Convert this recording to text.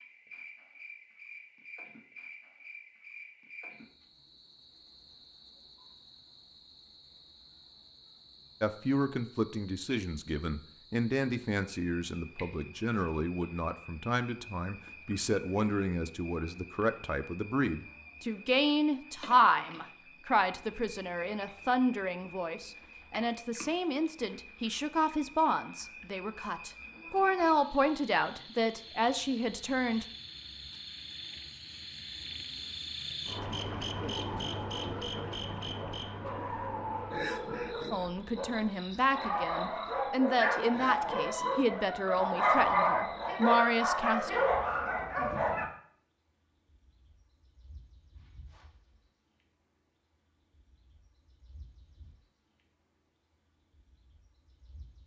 Have fewer conflicting decisions given, and dandy fanciers and the public generally would not from time to time be set wondering as to what is the correct type of the breed. To gain time, cried the prisoner in a thundering voice, and at the same instant he shook off his bonds. They were cut. Coronel pointed out that as she had turned... Holm could turn him back again, and that in that case he had better only threaten her. Marius cast...